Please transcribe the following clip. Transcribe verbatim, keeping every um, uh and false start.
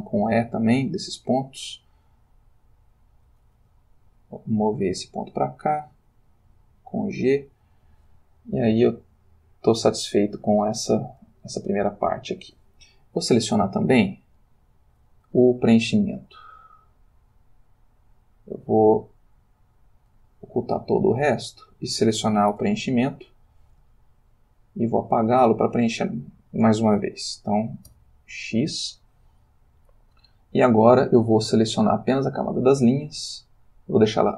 com E também, desses pontos. Vou mover esse ponto para cá, com G. E aí eu estou satisfeito com essa, essa primeira parte aqui. Vou selecionar também o preenchimento. Eu vou ocultar todo o resto e selecionar o preenchimento. E vou apagá-lo para preencher mais uma vez. Então, X. E agora eu vou selecionar apenas a camada das linhas. Vou deixá-la